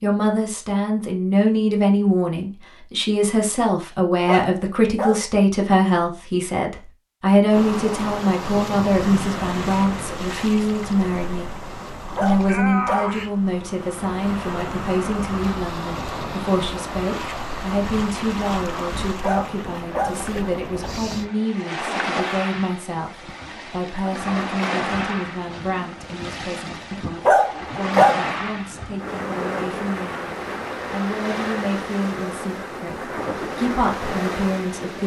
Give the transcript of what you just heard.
Your mother stands in no need of any warning. She is herself aware of the critical state of her health, he said. I had only to tell my poor mother of Mrs. Van Brandt's refusal to marry me, and there was an intelligible motive assigned for my proposing to leave London. Before she spoke, I had been too worried or too preoccupied to see that it was quite needless to degrade myself by personally communicating with Van Brandt in his present because I was at once taking her away from me. And wherever you may feel in secret, keep up an appearance of good